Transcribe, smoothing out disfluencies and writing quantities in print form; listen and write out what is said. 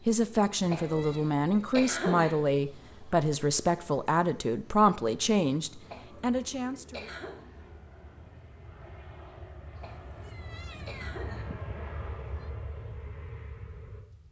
His affection for the little man increased mightily, but his respectful attitude promptly changed, and a chance to...